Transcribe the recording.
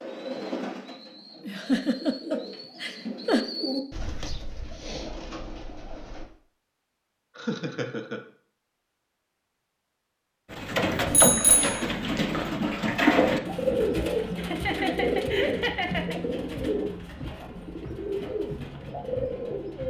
(no speech)